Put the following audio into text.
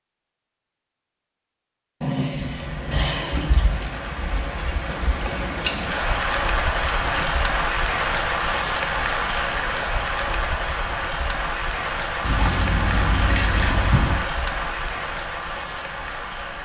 (no speech)